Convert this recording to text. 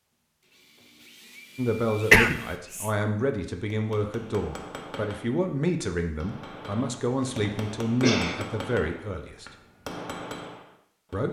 The bells at midnight, I am ready to begin work at dawn. But if you want me to ring them, I must go on sleeping till noon at the very earliest. Rope?